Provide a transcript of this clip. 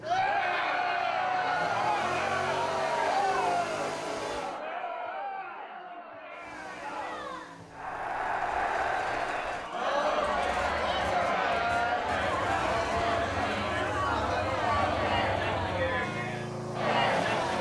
(no speech)